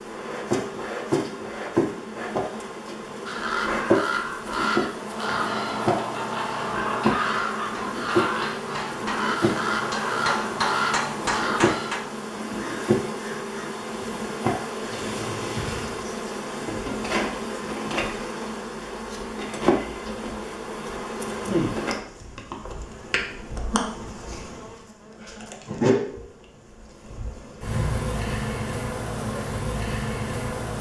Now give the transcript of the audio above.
(no speech)